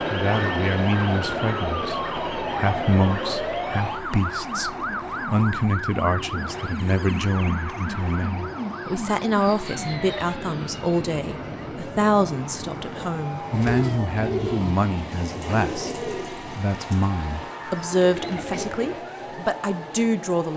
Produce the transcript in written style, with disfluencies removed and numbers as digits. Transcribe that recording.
Rather, we are meaningless fragments, half monks, half beasts, unconnected arches that have never joined into a man. We sat in our office and bit our thumbs all day. 1,000 stopped at home. A man who had little money has less. That's mine. Observed emphatically. But I do draw the